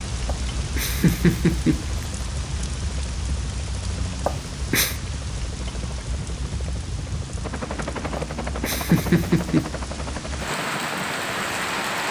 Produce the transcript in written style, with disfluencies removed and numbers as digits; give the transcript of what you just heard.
(no speech)